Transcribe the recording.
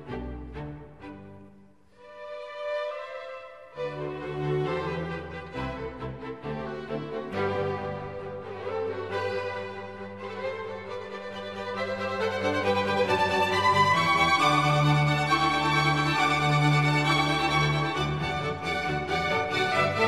(no speech)